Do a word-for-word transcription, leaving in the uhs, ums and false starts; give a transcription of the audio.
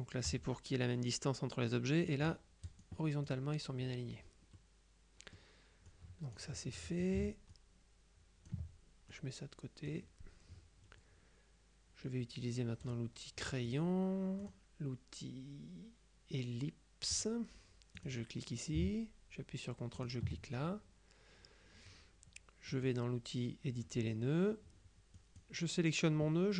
Donc là c'est pour qu'il y ait la même distance entre les objets, et là horizontalement ils sont bien alignés. Donc ça c'est fait. Je mets ça de côté. Je vais utiliser maintenant l'outil crayon, l'outil ellipse. Je clique ici, j'appuie sur contrôle, je clique là. Je vais dans l'outil éditer les nœuds. Je sélectionne mon nœud.